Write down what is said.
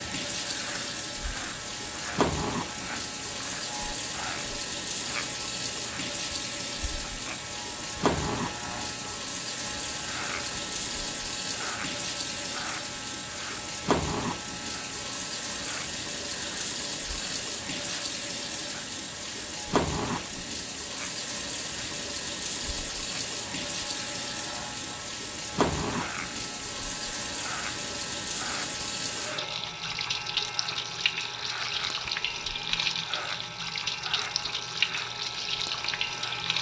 (no speech)